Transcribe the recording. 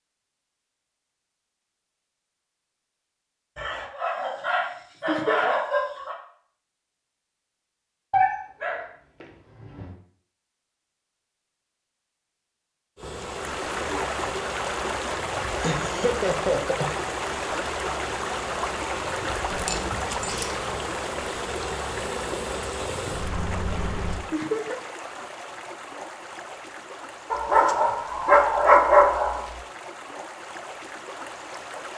(no speech)